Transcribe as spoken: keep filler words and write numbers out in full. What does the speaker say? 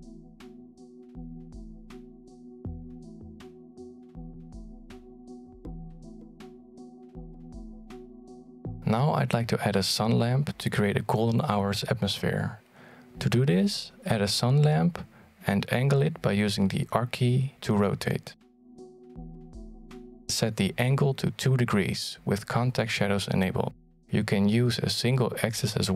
Now I'd like to add a sun lamp to create a golden hours atmosphere. To do this, add a sun lamp and angle it by using the arc key to rotate. Set the angle to two degrees with contact shadows enabled. You can use a single axis as